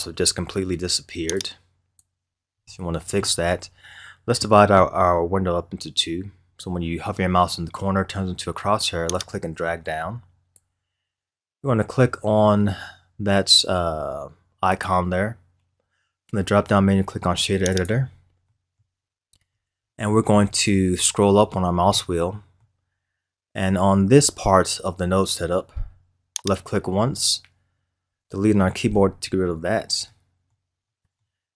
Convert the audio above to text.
So it just completely disappeared. So you want to fix that. Let's divide our window up into two. So when you hover your mouse in the corner, it turns into a crosshair. Left click and drag down. You want to click on that icon there. From the drop down menu, click on Shader Editor. And we're going to scroll up on our mouse wheel. And on this part of the node setup, left click once, delete on our keyboard to get rid of that.